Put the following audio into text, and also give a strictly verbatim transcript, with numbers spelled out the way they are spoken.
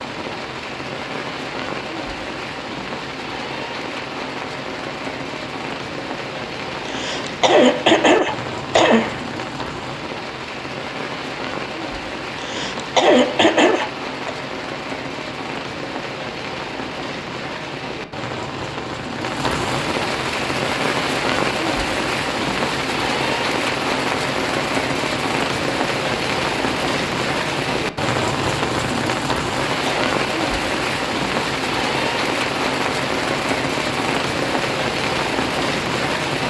(no speech)